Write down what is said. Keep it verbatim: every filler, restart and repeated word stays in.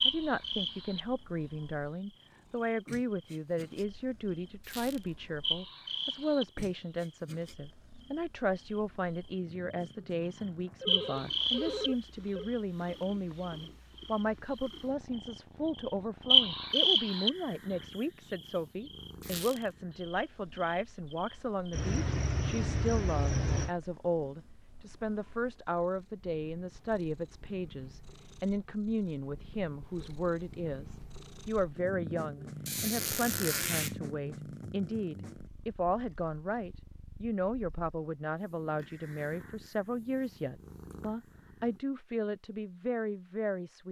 I do not think you can help grieving, darling, though I agree with you that it is your duty to try to be cheerful, as well as patient and submissive. And I trust you will find it easier as the days and weeks move on. And this seems to be really my only one, while my cup of blessings is full to overflowing. It will be moonlight next week, said Sophie, and we'll have some delightful drives and walks along the beach. She still loved, as of old, to spend the first hour of the day in the study of its pages, and in communion with him whose word it is. You are very young, and have plenty of time to wait. Indeed, if all had gone right, you know your papa would not have allowed you to marry for several years yet. Huh? I do feel it to be very, very sweet.